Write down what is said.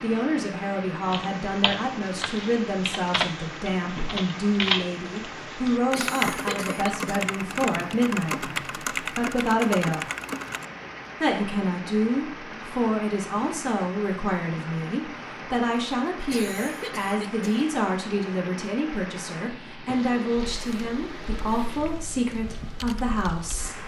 The owners of Harrowby Hall had done their utmost to rid themselves of the damp and dewy lady who rose up out of the best bedroom floor at midnight, but without avail. That you cannot do, for it is also required of me that I shall appear as the deeds are to be delivered to any purchaser, and divulge to him the awful secret of the house.